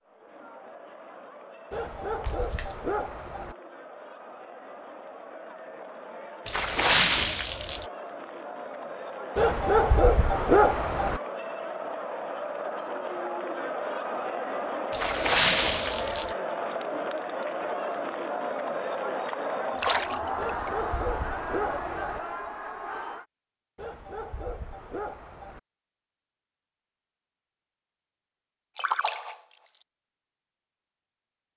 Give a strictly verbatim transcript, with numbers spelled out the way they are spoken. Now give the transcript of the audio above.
(no speech)